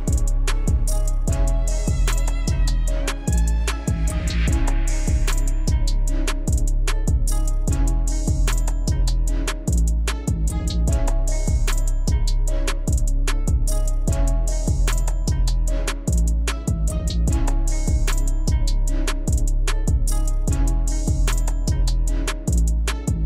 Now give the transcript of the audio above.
(no speech)